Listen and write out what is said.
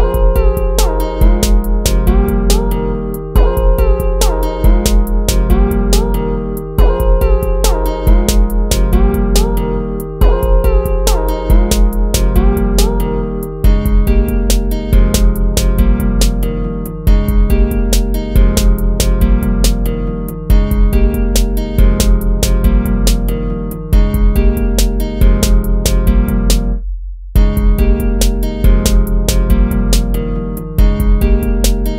(no speech)